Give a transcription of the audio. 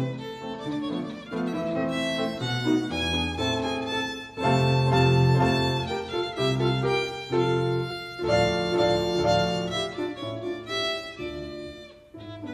(no speech)